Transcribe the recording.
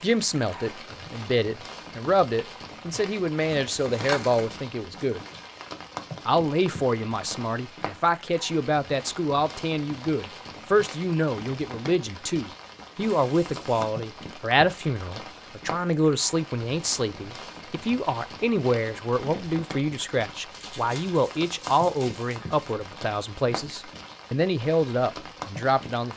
Jim smelt it, and bit it, and rubbed it, and said he would manage so the hairball would think it was good. I'll lay for you, my smarty, and if I catch you about that school, I'll tan you good. First, you know, you'll get religion, too. You are with equality, or at a funeral, or trying to go to sleep when you ain't sleepy. If you are anywheres where it won't do for you to scratch, why, you will itch all over and upward of 1,000 places. And then he held it up and dropped it on the